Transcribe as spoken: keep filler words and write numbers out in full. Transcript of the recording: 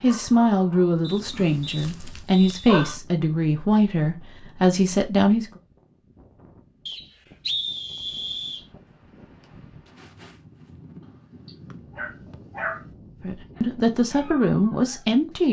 His smile grew a little stranger, and his face a degree whiter, as he set down his glass. That the supper room was empty.